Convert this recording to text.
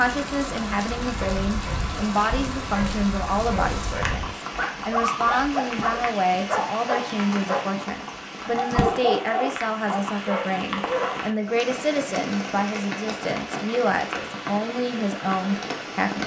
Consciousness inhabiting the brain embodies the functions of all the body's organs and responds in a general way to all their changes of fortune. But in this state, every cell has a separate brain, and the greatest citizen, by his existence, realizes only his own happiness.